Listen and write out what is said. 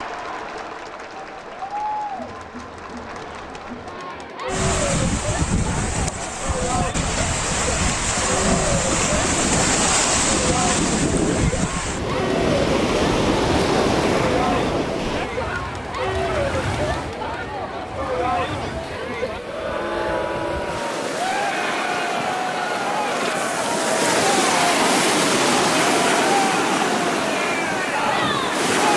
(no speech)